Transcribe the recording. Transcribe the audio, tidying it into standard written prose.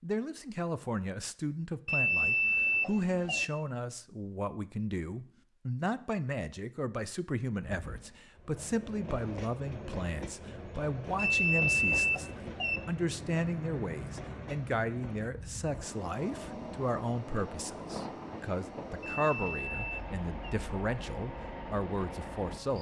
There lives in California a student of plant life who has shown us what we can do, not by magic or by superhuman efforts, but simply by loving plants, by watching them ceaselessly, understanding their ways, and guiding their sex life to our own purposes. Because the carburetor and the differential are words of 4 syllables.